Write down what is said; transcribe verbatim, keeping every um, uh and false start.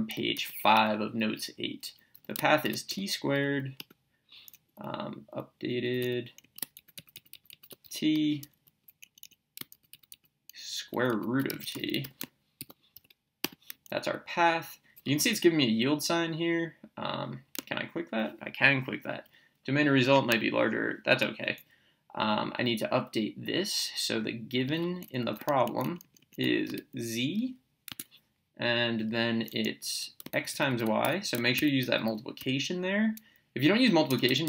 page five of notes eight. The path is t squared, um, updated t square root of t. That's our path. You can see it's giving me a yield sign here. Um, can I click that? I can click that. Domain of result might be larger. That's okay. Um, I need to update this. So the given in the problem is z, and then it's x times y. So make sure you use that multiplication there. If you don't use multiplication,